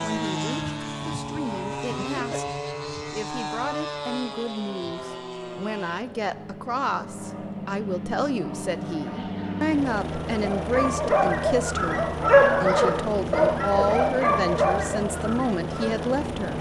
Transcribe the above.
When he reached the stream, it asked if he brought it any good news. "When I get across, I will tell you," said he. Sprang up and embraced and kissed her, and she told him all her adventures since the moment he had left her.